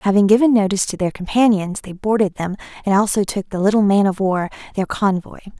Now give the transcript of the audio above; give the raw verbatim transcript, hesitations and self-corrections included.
Having given notice to their companions, they boarded them and also took the little man-of-war, their convoy.